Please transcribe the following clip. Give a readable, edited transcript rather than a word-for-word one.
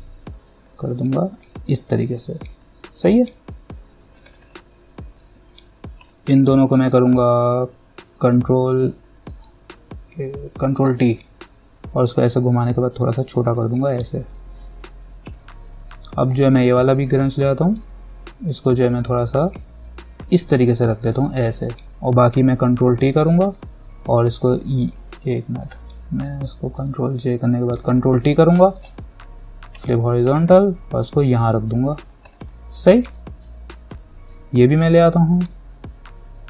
कर दूंगा इस तरीके से। सही है, इन दोनों को मैं करूँगा कंट्रोल टी और उसको ऐसे घुमाने के बाद थोड़ा सा छोटा कर दूंगा ऐसे। अब जो है मैं ये वाला भी ग्रेन्स ले आता हूँ, इसको जो है मैं थोड़ा सा इस तरीके से रख देता हूँ ऐसे, और बाकी मैं कंट्रोल टी करूँगा और इसको एक मिनट, मैं इसको कंट्रोल जे करने के बाद कंट्रोल टी करूँगा, फ्लिप हॉरिजॉन्टल, और इसको यहाँ रख दूँगा। सही, ये भी मैं ले आता हूँ